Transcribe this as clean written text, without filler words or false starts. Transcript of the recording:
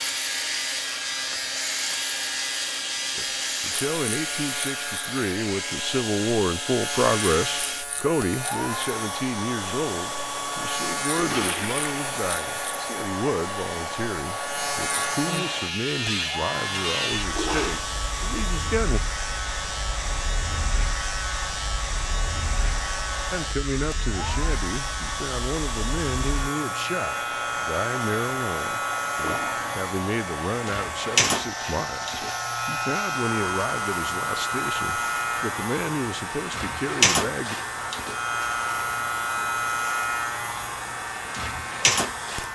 Until in 1863, with the Civil War in full progress, Cody, then 17 years old, received word that his mother was dying. He said he would, volunteering, with the coolness of men whose lives were always at stake, leave his gun. And coming up to the shanty, he found one of the men whom he had shot, dying there alone. Having made the run out of 76 miles, he found when he arrived at his last station that the man who was supposed to carry the bag